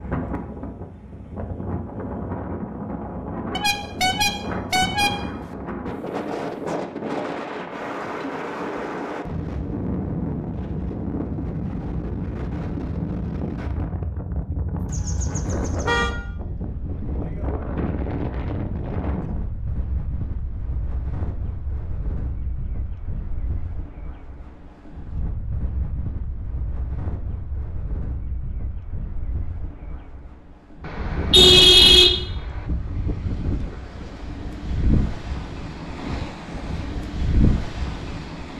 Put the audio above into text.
(no speech)